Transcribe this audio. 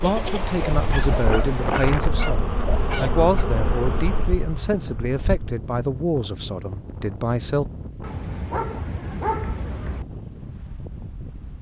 Lot had taken up his abode in the plains of Sodom, and was therefore deeply and sensibly affected by the wars of Sodom, did by